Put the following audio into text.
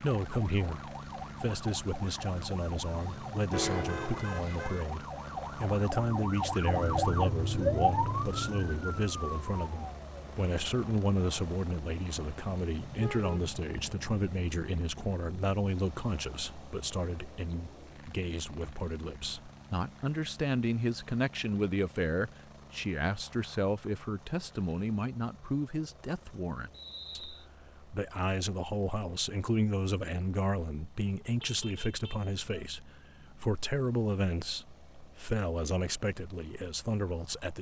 No, come here." Festus, with Miss Johnson on his arm, led the soldier quickly along the parade, and by the time they reached the Narrows, the lovers, who walked but slowly, were visible in front of them. When a certain one of the subordinate ladies of the comedy entered on the stage, the trumpet major in his corner not only looked conscious, but started and gazed with parted lips. Not understanding his connection with the affair, she asked herself if her testimony might not prove his death warrant. The eyes of the whole house, including those of Anne Garland, being anxiously fixed upon his face, for terrible events fell as unexpectedly as thunderbolts at the